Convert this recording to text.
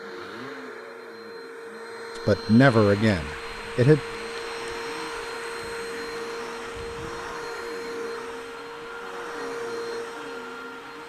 But never again. It had...